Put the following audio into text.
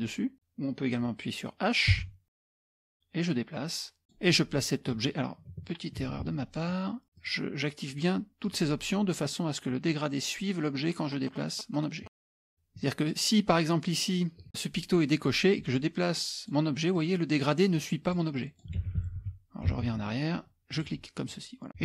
dessus, ou on peut également appuyer sur H, et je déplace, et je place cet objet. Alors, petite erreur de ma part, j'active bien toutes ces options de façon à ce que le dégradé suive l'objet quand je déplace mon objet. C'est-à-dire que si, par exemple ici, ce picto est décoché et que je déplace mon objet, vous voyez, le dégradé ne suit pas mon objet. Alors je reviens en arrière, je clique comme ceci. Voilà.